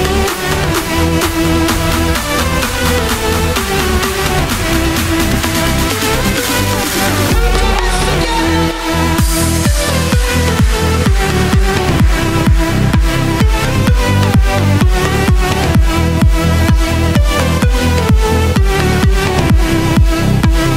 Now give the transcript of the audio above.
(no speech)